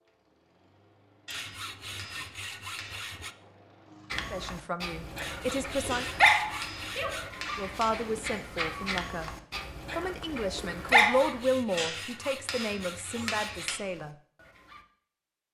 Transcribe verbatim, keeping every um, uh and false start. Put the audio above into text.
From you. It is precise. Your father was sent for from Mecca, from an Englishman called Lord Wilmore, who takes the name of Sinbad the Sailor.